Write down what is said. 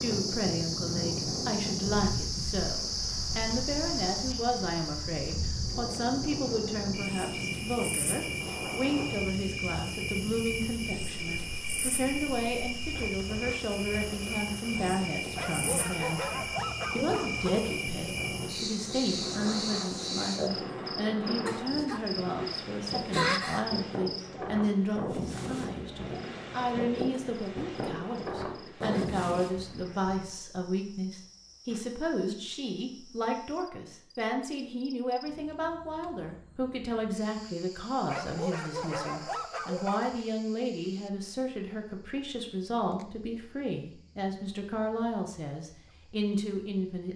Do pray, Uncle Lake. I should like it so. And the baronet, who was, I am afraid, what some people would term perhaps vulgar, winked over his glass at the blooming confectioner, who turned away and tittered over her shoulder at the handsome baronet's charming hand. He was deadly pale, with his face unpleasant smiling, and he returned her glance for a second violently, and then dropped his eyes to her. Irony is the weapon of cowardice, and cowardice the vice of weakness. He supposed she, like Dorcas, fancied he knew everything about Wilder, who could tell exactly the cause of his dismissal, and why the young lady had asserted her capricious resolve to be free, as Mr. Carlyle says, into infinite